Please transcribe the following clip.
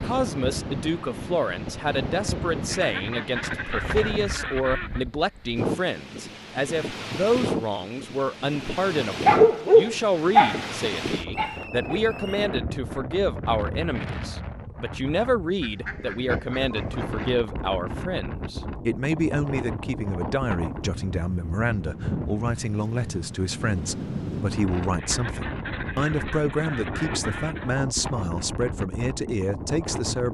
Cosmas, Duke of Florence, had a desperate saying against perfidious or neglecting friends, as if those wrongs were unpardonable. "You shall read," saith he, "that we are commanded to forgive our enemies, but you never read that we are commanded to forgive our friends." It may be only the keeping of a diary, jotting down memoranda, or writing long letters to his friends, but he will write something. The kind of program that keeps the fat man's smile spread from ear to ear, takes the cerebral